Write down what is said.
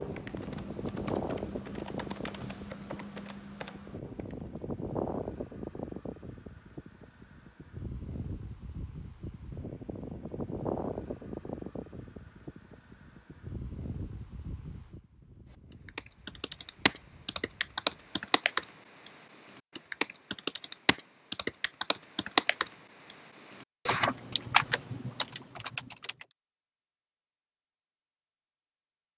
(no speech)